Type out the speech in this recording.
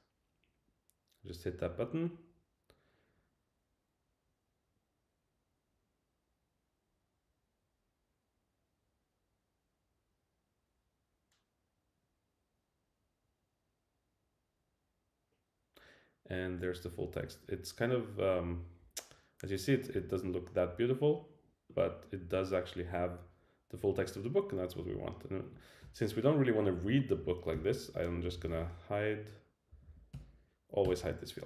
Just hit that button. And there's the full text. It's kind of, as you see, it doesn't look that beautiful, but it does actually have the full text of the book, and that's what we want. And since we don't really want to read the book like this, I'm just gonna always hide this field.